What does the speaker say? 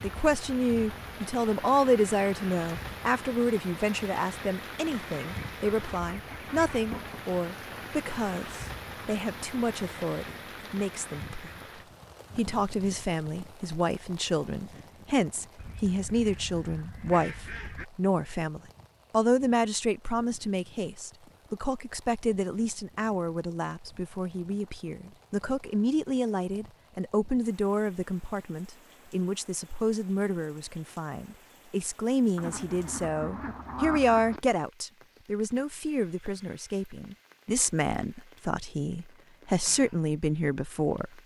They question you, you tell them all they desire to know. Afterward, if you venture to ask them anything, they reply, nothing, or because they have too much authority. It makes them proud. He talked of his family, his wife and children. Hence, he has neither children, wife, nor family. Although the magistrate promised to make haste, Lecoq expected that at least an hour would elapse before he reappeared. Lecoq immediately alighted and opened the door of the compartment in which the supposed murderer was confined, exclaiming as he did so, "Here we are, get out!" There was no fear of the prisoner escaping. "This man," thought he, "has certainly been here before."